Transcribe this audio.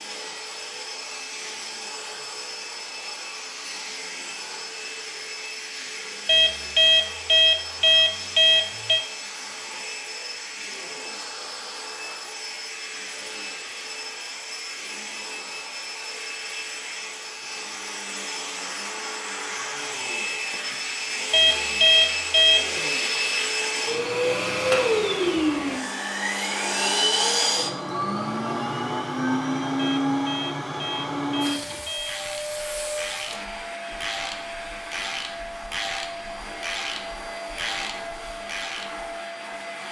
(no speech)